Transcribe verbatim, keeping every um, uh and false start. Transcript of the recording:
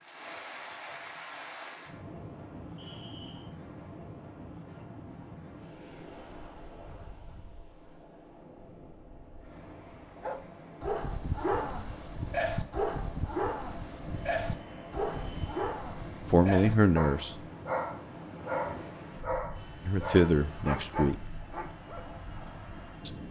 Formerly her nurse, her thither next week.